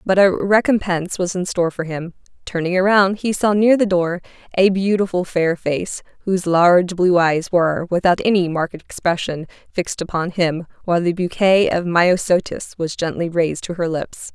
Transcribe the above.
but a recompense was in store for him. Turning around, he saw near the door a beautiful fair face, whose large blue eyes were, without any marked expression, fixed upon him, while the bouquet of myosotis was gently raised to her lips.